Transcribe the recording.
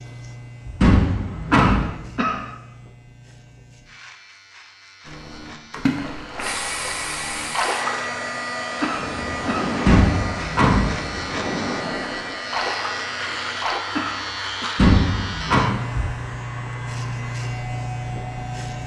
(no speech)